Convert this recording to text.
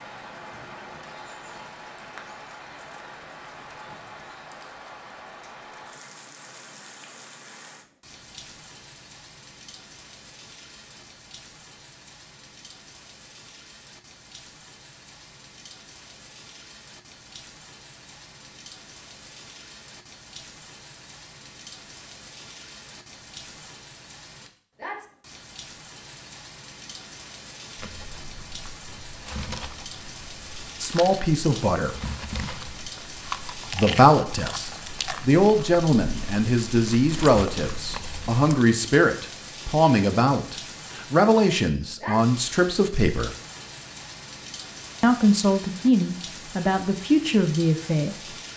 Small piece of butter. The ballot test. The old gentleman and his diseased relatives. A hungry spirit palming a ballot. Revelations on strips of paper. Now consulted him about the future of the affair.